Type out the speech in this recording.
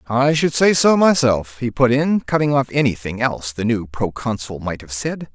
"I should say so myself," he put in, cutting off anything else the new proconsul might have said.